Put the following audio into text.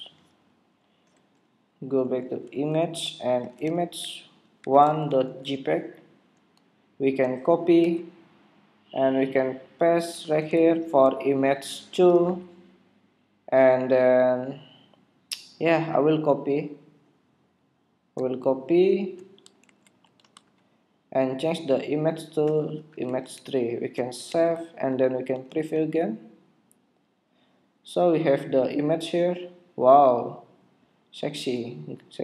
Go back to image and image 1.jpg. We can copy and we can paste right here for image 2, and then I will copy and change the image to image 3. We can save and then we can preview again. So we have the image here. Wow, sexy.